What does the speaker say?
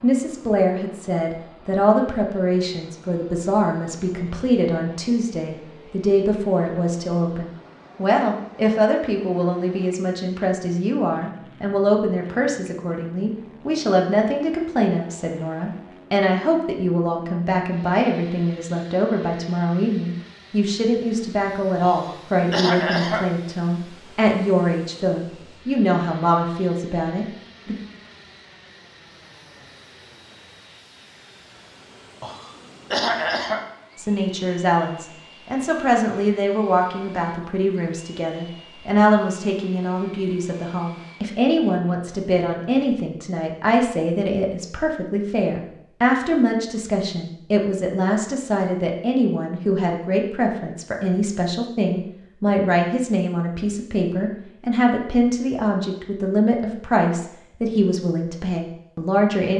Mrs. Blair had said that all the preparations for the bazaar must be completed on Tuesday, the day before it was to open. Well, if other people will only be as much impressed as you are, and will open their purses accordingly, we shall have nothing to complain of, said Nora. And I hope that you will all come back and buy everything that is left over by tomorrow evening. You shouldn't use tobacco at all, cried Edith in a plaintive tone. At your age, Philip. You know how Mama feels about it. So nature is Ellen's. And so presently they were walking about the pretty rooms together, and Ellen was taking in all the beauties of the home. If anyone wants to bid on anything tonight, I say that it is perfectly fair. After much discussion, it was at last decided that anyone who had a great preference for any special thing might write his name on a piece of paper and have it pinned to the object with the limit of price that he was willing to pay. The larger